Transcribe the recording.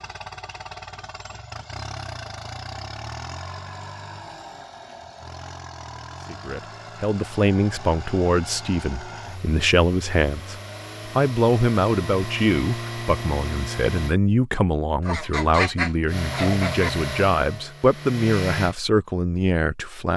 Cigarette held the flaming spunk towards Stephen in the shell of his hands. "I blow him out about you," Buck Mulligan said, "and then you come along with your lousy leer and your gloomy Jesuit jibes." Swept the mirror a half circle in the air to flash